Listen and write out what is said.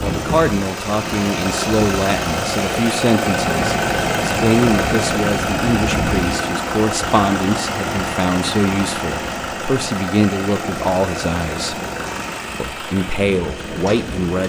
while the cardinal talking in slow Latin said a few sentences, explaining that this was the English priest whose correspondence had been found so useful. First he began to look with all his eyes, impaled, white and red